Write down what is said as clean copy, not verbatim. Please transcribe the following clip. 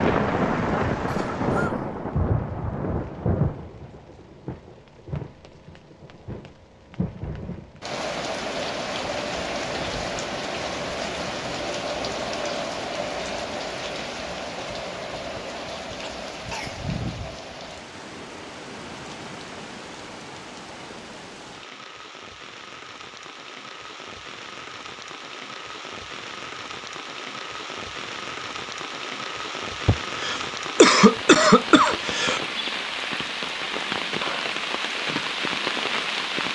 (no speech)